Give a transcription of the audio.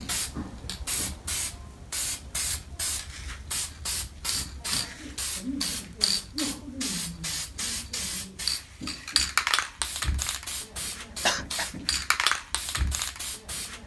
(no speech)